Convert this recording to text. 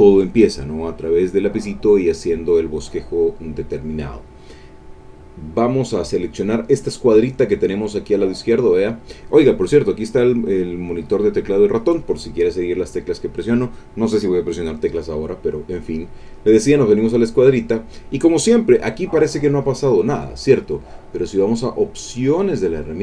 todo empieza, ¿no? A través del lapicito y haciendo el bosquejo determinado. Vamos a seleccionar esta escuadrita que tenemos aquí al lado izquierdo, vea. Oiga, por cierto, aquí está el monitor de teclado y ratón, por si quiere seguir las teclas que presiono. No sé si voy a presionar teclas ahora, pero en fin. Le decía, nos venimos a la escuadrita. Y como siempre, aquí parece que no ha pasado nada, ¿cierto? Pero si vamos a opciones de la herramienta,